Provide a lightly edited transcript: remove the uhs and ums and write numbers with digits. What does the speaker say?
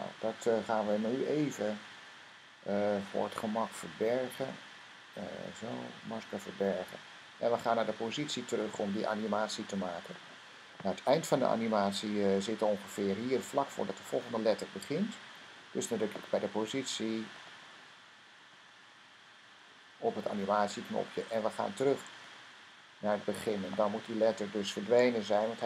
Nou, dat gaan we nu even voor het gemak verbergen. Zo, masker verbergen. En we gaan naar de positie terug om die animatie te maken. Nou, het eind van de animatie zit ongeveer hier vlak voordat de volgende letter begint. Dus dan druk ik bij de positie op het animatieknopje en we gaan terug naar het begin. En dan moet die letter dus verdwenen zijn, want